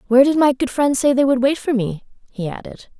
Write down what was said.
"Where did my good friends say they would wait for me?" he added.